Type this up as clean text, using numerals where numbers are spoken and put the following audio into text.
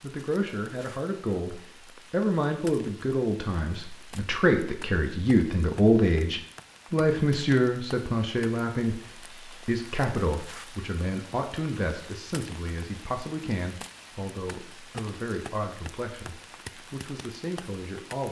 But the grocer had a heart of gold, ever mindful of the good old times, a trait that carries youth into old age. Life, monsieur, said Planchet, laughing, is capital, which a man ought to invest as sensibly as he possibly can, although of a very odd complexion, which was the same color as your olive